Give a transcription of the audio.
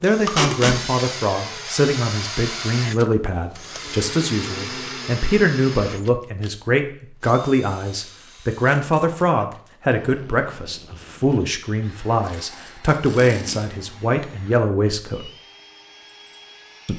There they found Grandfather Frog sitting on his big green lily pad, just as usual, and Peter knew by the look in his great goggly eyes that Grandfather Frog had a good breakfast of foolish green flies tucked away inside his white and yellow waistcoat.